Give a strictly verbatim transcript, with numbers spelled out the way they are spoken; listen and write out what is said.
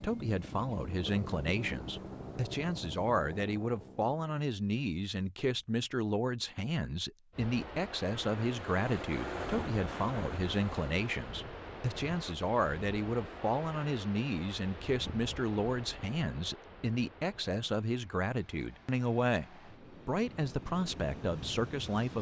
Toby had followed his inclinations. The chances are that he would have fallen on his knees and kissed Mister Lord's hands in the excess of his gratitude. Toby had followed his inclinations. The chances are that he would have fallen on his knees and kissed Mister Lord's hands in the excess of his gratitude. Running away. Bright as the prospect of circus life